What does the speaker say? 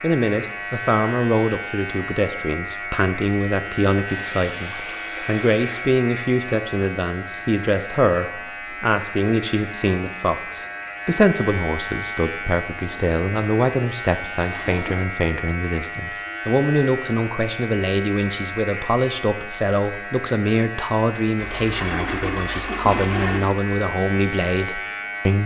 In a minute the farmer rode up to the two pedestrians, panting with actonic excitement, and Grace being a few steps in advance, he addressed her, asking if she had seen the fox. The sensible horses stood perfectly still, and the waggoner's steps sank fainter and fainter in the distance. The woman who looks an unquestionable lady when she's with her polished up fellow looks a mere tawdry imitation article when she's hobbing and nobbing with a homely blade.